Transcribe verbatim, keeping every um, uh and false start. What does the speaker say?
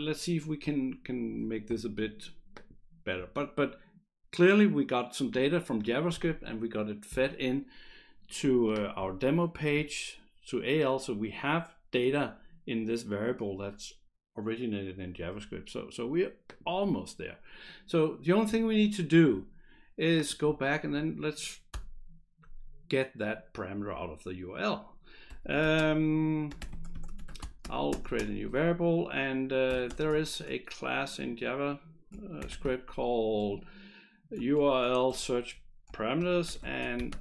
let's see if we can can make this a bit better. But but clearly we got some data from JavaScript and we got it fed in to uh, our demo page to A L. So we have data in this variable that's originated in JavaScript. So so we're almost there. So the only thing we need to do is go back and then let's get that parameter out of the U R L. Um, I'll create a new variable, and uh, there is a class in JavaScript called U R L search parameters, and